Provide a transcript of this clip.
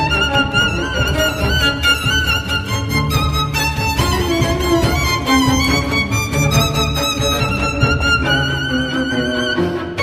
(no speech)